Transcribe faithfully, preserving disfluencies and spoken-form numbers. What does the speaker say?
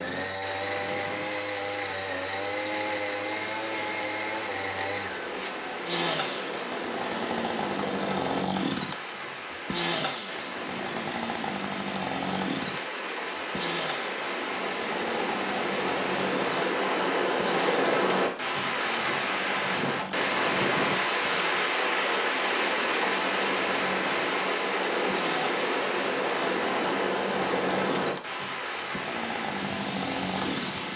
(no speech)